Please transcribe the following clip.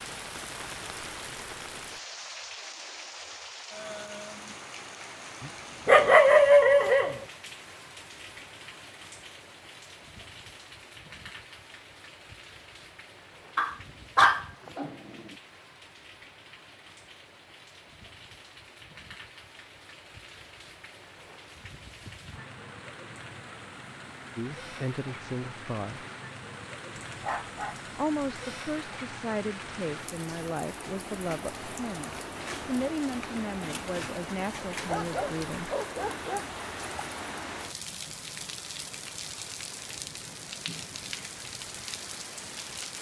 Entered a single thought. Almost the first decided taste in my life was the love of home. Committing them to memory was as natural to me as breathing.